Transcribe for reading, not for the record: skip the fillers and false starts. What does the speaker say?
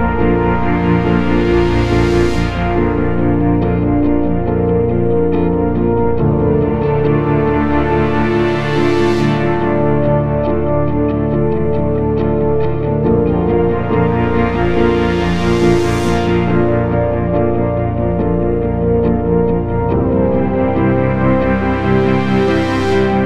(no speech)